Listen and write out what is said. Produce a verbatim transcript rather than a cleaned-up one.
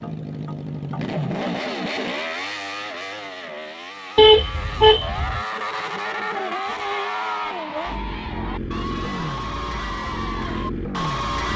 (no speech)